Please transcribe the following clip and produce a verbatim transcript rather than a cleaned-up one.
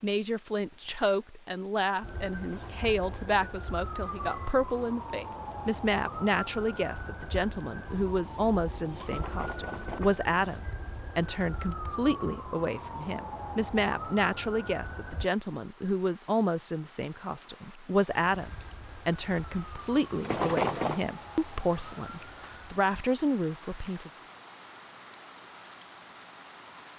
Major Flint choked and laughed and inhaled tobacco smoke till he got purple in the face. Miss Mapp naturally guessed that the gentleman, who was almost in the same costume, was Adam, and turned completely away from him. Miss Mapp naturally guessed that the gentleman, who was almost in the same costume, was Adam, and turned completely away from him. Porcelain. The rafters and roof were painted